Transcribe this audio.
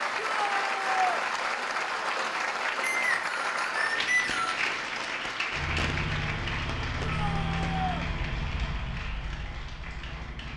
(no speech)